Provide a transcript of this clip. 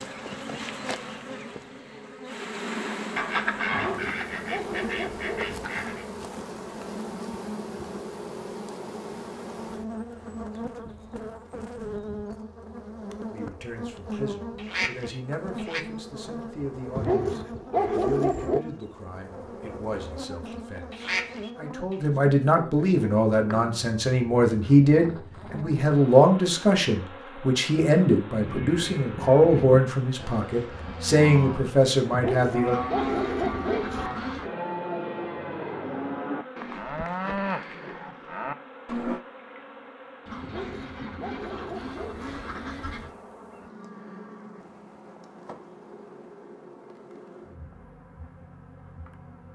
He returns from prison, but as he never forfeits the sympathy of the audience, if he really committed the crime, it was in self-defense. I told him I did not believe in all that nonsense any more than he did, and we had a long discussion, which he ended by producing a coral horn from his pocket, saying the professor might have the...